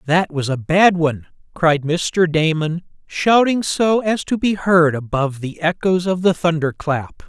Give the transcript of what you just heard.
"That was a bad one," cried Mr. Damon, shouting so as to be heard above the echoes of the thunderclap.